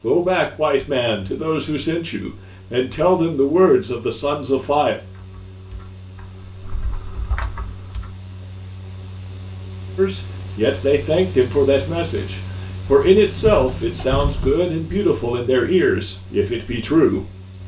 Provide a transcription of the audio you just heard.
Go back, wise man, to those who sent you, and tell them the words of the sons of fire. Yet they thanked him for that message, for in itself it sounds good and beautiful in their ears, if it be true.